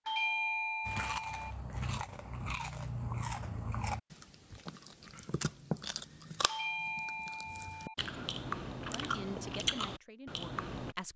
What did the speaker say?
To get the nitrate in order, ask